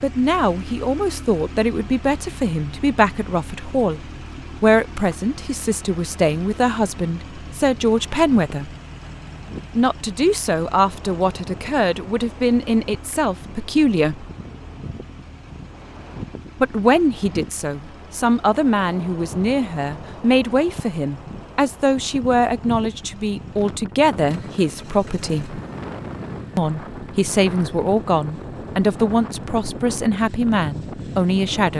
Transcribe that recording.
But now he almost thought that it would be better for him to be back at Rufford Hall, where at present his sister was staying with her husband, Sir George Penwether. Not to do so after what had occurred would have been in itself peculiar. But when he did so, some other man who was near her made way for him, as though she were acknowledged to be altogether his property. His savings were all gone, and of the once prosperous and happy man, only a shadow